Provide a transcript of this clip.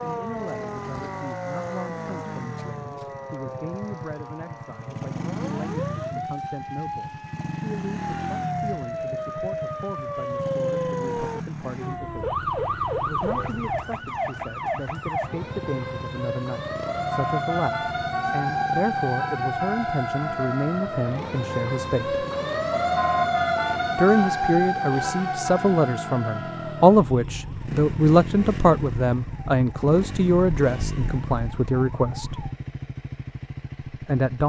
In the letter, the brother Keith not long since from the slave, who was gaining the bread of an exile by teaching languages in Constantinople. He alludes with much feeling to the support afforded by Nestorius to the Republican party in Italy. It was not to be expected, she said, that he could escape the dangers of another night, such as the last, and therefore it was her intention to remain with him and share his fate. During this period I received several letters from her, all of which, though reluctant to part with them, I enclosed to your address in compliance with your request. And at dawn